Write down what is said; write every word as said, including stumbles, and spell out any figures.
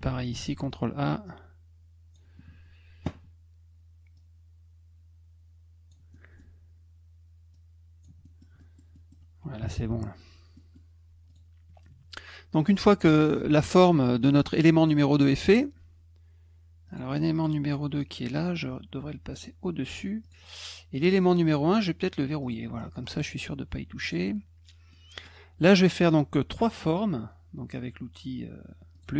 Pareil ici, contrôle A. Voilà, c'est bon là. Donc une fois que la forme de notre élément numéro deux est fait, alors l'élément numéro deux qui est là, je devrais le passer au-dessus. Et l'élément numéro un, je vais peut-être le verrouiller. Voilà, comme ça je suis sûr de ne pas y toucher. Là je vais faire donc trois formes, donc avec l'outil euh, plus.